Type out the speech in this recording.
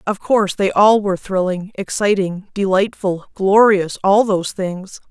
Of course, they all were thrilling, exciting, delightful, glorious, all those things.